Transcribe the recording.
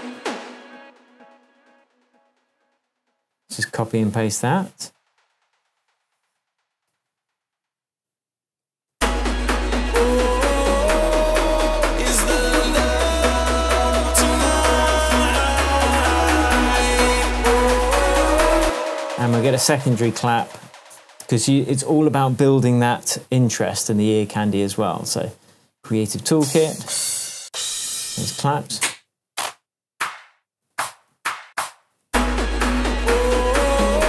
Just copy and paste that. And we'll get a secondary clap, because it's all about building that interest in the ear candy as well. So Creative Toolkit, there's claps.